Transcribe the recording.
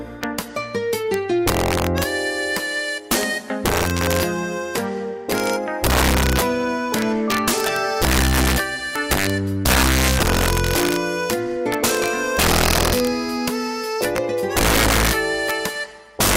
(no speech)